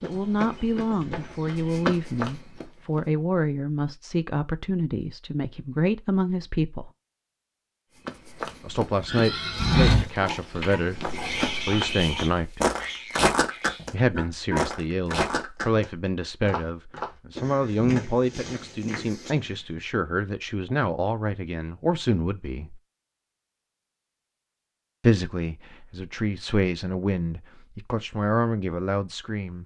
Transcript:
It will not be long before you will leave me, for a warrior must seek opportunities to make him great among his people. I stopped last night to cash up for Vedder. Where are you staying tonight? He had been seriously ill. Her life had been despaired of, and somehow the young Polytechnic student seemed anxious to assure her that she was now all right again, or soon would be. Physically, as a tree sways in a wind, he clutched my arm and gave a loud scream.